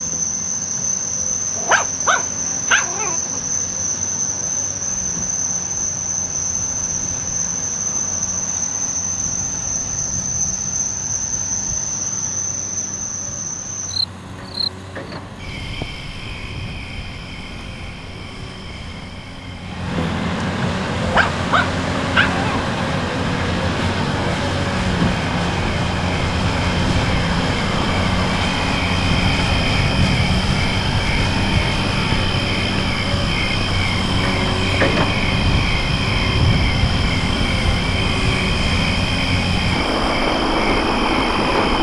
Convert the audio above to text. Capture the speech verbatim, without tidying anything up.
(no speech)